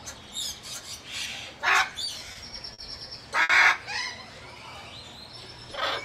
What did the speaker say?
(no speech)